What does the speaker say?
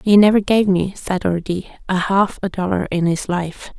He never gave me, said Urdi, $50 in his life.